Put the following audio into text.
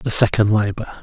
the second labour.